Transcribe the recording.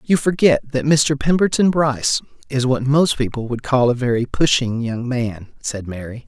You forget that Mr. Pemberton Bryce is what most people would call a very pushing young man, said Mary.